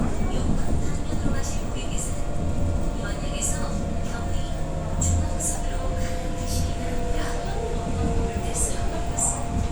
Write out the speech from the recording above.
(no speech)